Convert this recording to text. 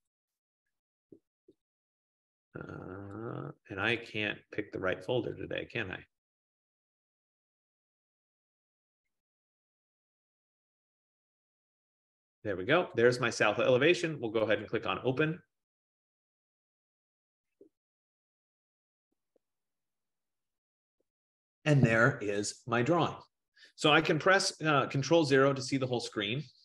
And I can't pick the right folder today, can I? There we go. There's my south elevation. We'll go ahead and click on open. And there is my drawing. So I can press Control-0 to see the whole screen.